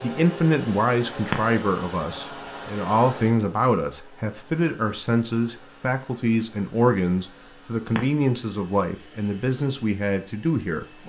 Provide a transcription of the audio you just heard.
The infinite wise contriver of us, and all things about us, hath fitted our senses, faculties, and organs, for the conveniences of life, and the business we had to do here.